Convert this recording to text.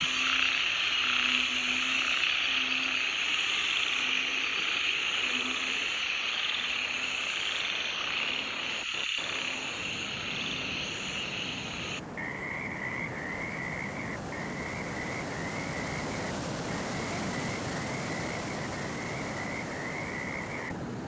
(no speech)